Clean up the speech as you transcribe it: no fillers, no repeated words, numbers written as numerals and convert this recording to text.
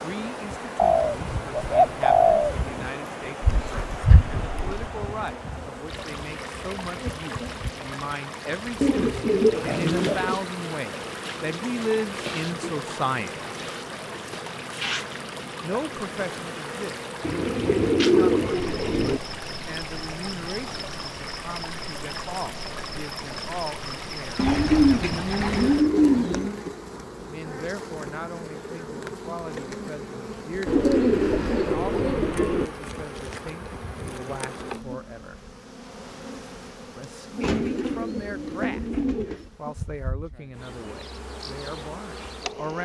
free institutions which the inhabitants of the United States research, and the political right of which they make so much use, remind every citizen, and in 1,000 ways, that he lives in society. No profession exists, and the remuneration which is common to them all gives them all an air. Men therefore not only think of equality because it is dear to them, but also because they think it will last forever. Escaping from their grasp whilst they are looking another way, they are blind, or